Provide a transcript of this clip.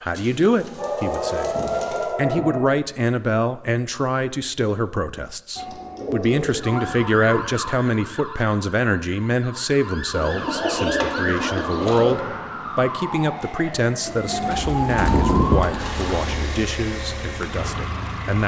"How do you do it?" he would say. And he would write Annabelle and try to still her protests. It would be interesting to figure out just how many foot-pounds of energy men have saved themselves since the creation of the world by keeping up the pretense that a special knack is required for washing dishes and for dusting. And